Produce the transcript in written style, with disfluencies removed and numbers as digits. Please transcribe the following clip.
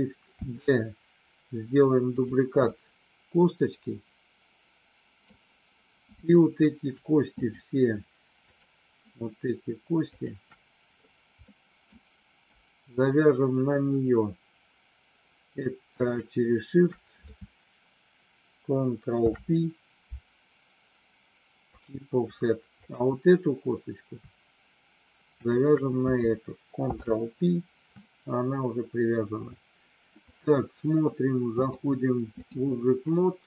сделаем дубликат косточки. И вот эти кости все, вот эти кости завяжем на нее. Это через Shift, Ctrl-P и Offset. А вот эту косточку завяжем на эту. Ctrl-P, она уже привязана. Так, смотрим, заходим в Object Mode.